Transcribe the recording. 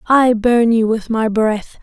I burn you with my breath,